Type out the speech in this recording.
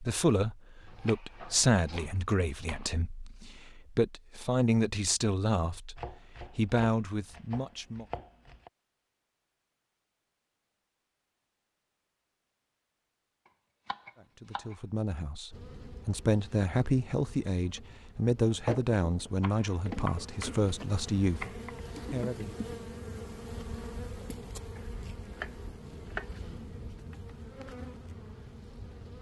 The fuller looked sadly and gravely at him, but finding that he still laughed, he bowed with much mockery. Back to the Tilford Manor House, and spent their happy, healthy age amid those heather downs when Nigel had passed his first lusty youth.